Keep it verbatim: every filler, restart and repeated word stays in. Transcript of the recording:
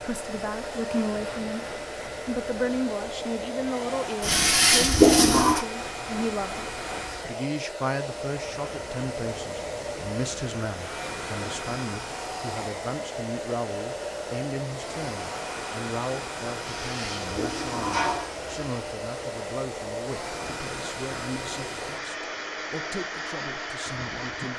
twisted about, looking away from him. But the burning blush made even the little ears turn to him, and he loved it. De Guiche fired the first shot at ten paces, and missed his man, and the Spaniard, who had advanced to meet Raoul, aimed in his turn, and Raoul fell to pounding on the left arm, similar to that of a blow from a whip, but the sword reached so fast. Or take the trouble to send one to